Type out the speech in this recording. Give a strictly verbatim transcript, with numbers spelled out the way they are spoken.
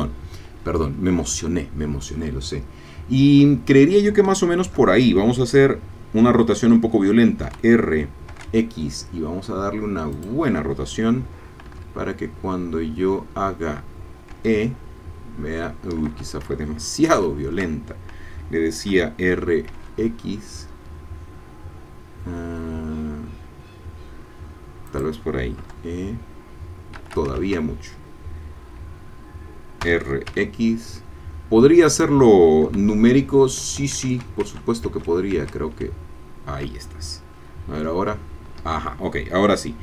Perdón, me emocioné, me emocioné, lo sé. Y creería yo que más o menos por ahí. Vamos a hacer una rotación un poco violenta. R, X. Y vamos a darle una buena rotación para que cuando yo haga E, vea, uy, quizá fue demasiado violenta. Le decía R, X. Uh, tal vez por ahí. E, todavía mucho. R, X. ¿Podría hacerlo numérico? Sí, sí, por supuesto que podría. Creo que ahí estás. A ver ahora. Ajá, ok, ahora sí.